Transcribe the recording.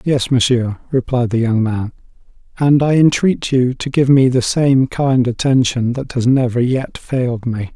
"Yes, monsieur," replied the young man, "and I entreat you to give me the same kind attention that has never yet failed me."